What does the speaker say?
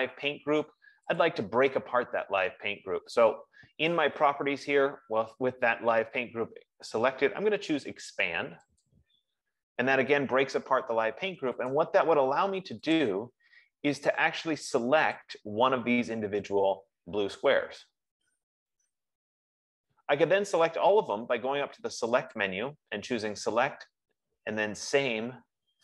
paint group, I'd like to break apart that live paint group. So in my properties here, well, with that live paint group selected, I'm going to choose expand. And that again breaks apart the live paint group. And what that would allow me to do is to actually select one of these individual blue squares. I could then select all of them by going up to the select menu and choosing select and then same